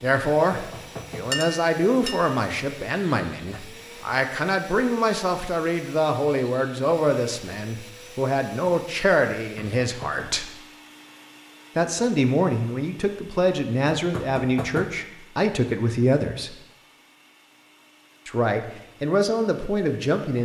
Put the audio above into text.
Therefore, feeling as I do for my ship and my men, I cannot bring myself to read the holy words over this man who had no charity in his heart. That Sunday morning, when you took the pledge at Nazareth Avenue Church, I took it with the others. That's right, and was on the point of jumping in